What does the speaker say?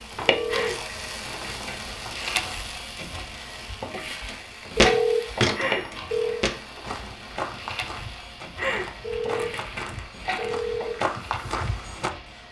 (no speech)